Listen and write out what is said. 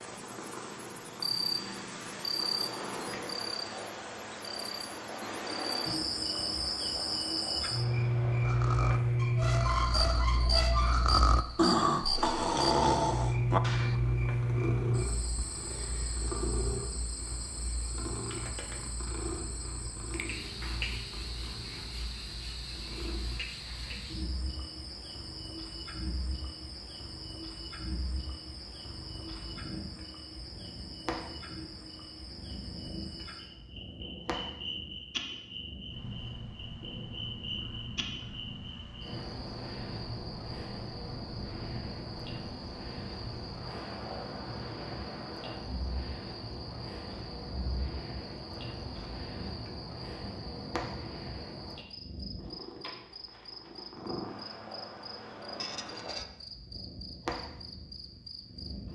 (no speech)